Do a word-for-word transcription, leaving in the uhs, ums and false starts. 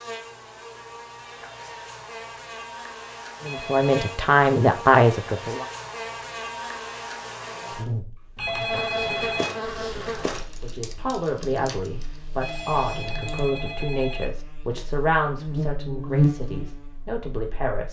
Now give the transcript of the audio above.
Employment of time in the eyes of the philosopher, which is tolerably ugly, but odd and composed of two natures, which surrounds certain great cities, notably Paris,